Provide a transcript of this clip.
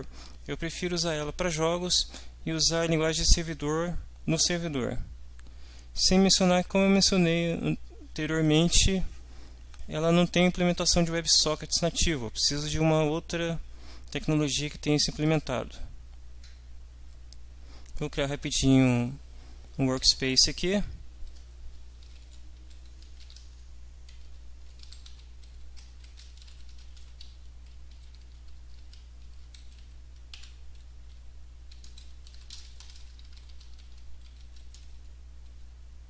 Eu prefiro usar ela para jogos e usar a linguagem de servidor no servidor. Sem mencionar que, como eu mencionei anteriormente, ela não tem implementação de WebSockets nativo. Eu preciso de uma outra tecnologia que tenha isso implementado. Vou criar rapidinho um workspace aqui.